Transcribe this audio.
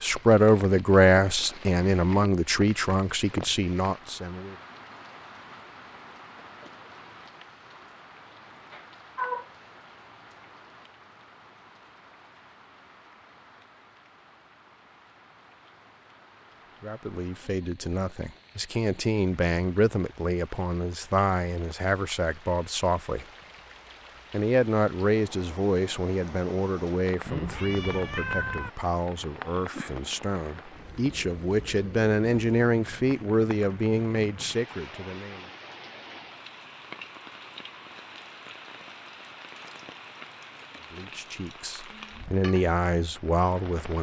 spread over the grass, and in among the tree trunks, you could see knots and rapidly faded to nothing. His canteen banged rhythmically upon his thigh, and his haversack bobbed softly. And he had not raised his voice when he had been ordered away from 3 little protective piles of earth and stone, each of which had been an engineering feat worthy of being made sacred to the name. Bleached cheeks, and in the eyes wild with